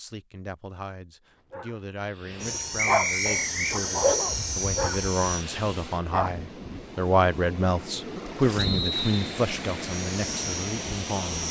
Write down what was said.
sleek and dappled hides, the gilded ivory and rich brown of their legs and shoulders, the white of their arms held up on high, their wide red mouths quivering with the twin flesh-scalps on their necks of the leaping fawns,